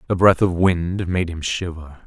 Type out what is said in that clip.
A breath of wind made him shiver.